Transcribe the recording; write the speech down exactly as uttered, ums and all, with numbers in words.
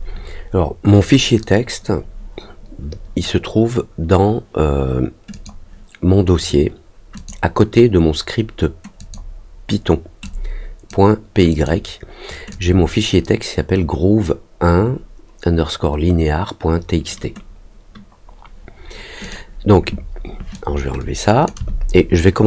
Alors, mon fichier texte, il se trouve dans euh, mon dossier, à côté de mon script Python .py. J'ai mon fichier texte qui s'appelle groove un underscore linear.txt. Donc, alors je vais enlever ça et je vais commencer.